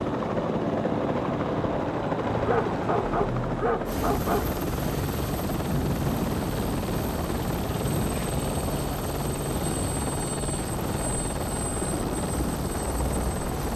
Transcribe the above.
(no speech)